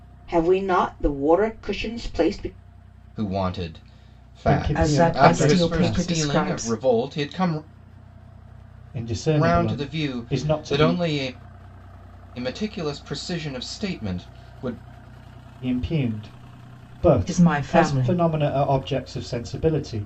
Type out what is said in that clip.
Have we not the water cushions placed? Who wanted fat. After his first feeling of revolt, he had come round to the view that only a meticulous precision of statement would be impugned. But as phenomena are objects of sensibility,